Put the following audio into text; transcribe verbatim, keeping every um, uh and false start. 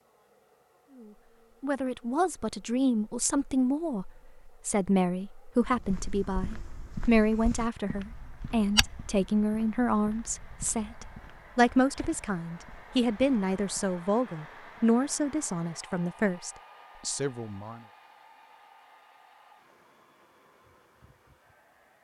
"Whether it was but a dream or something more," said Mary, who happened to be by. Mary went after her, and, taking her in her arms, said, like most of his kind, he had been neither so vulgar nor so dishonest from the first. Several minor